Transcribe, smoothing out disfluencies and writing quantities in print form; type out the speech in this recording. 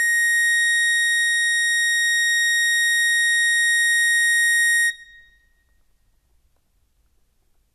(no speech)